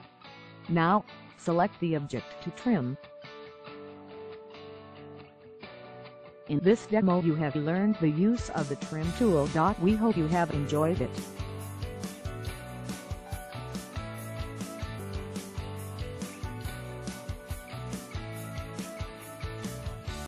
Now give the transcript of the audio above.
Now, select the object to trim. In this demo you have learned the use of the trim tool. We hope you have enjoyed it.